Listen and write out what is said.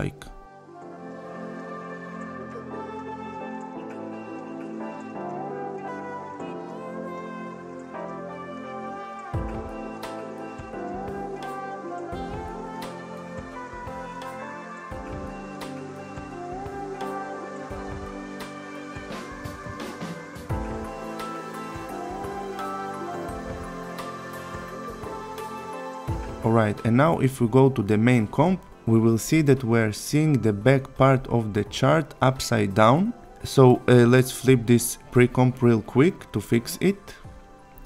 like. Alright, and now if we go to the main comp, we will see that we're seeing the back part of the chart upside down. So let's flip this pre-comp real quick to fix it.